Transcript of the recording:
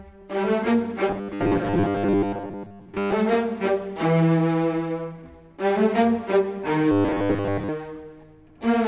(no speech)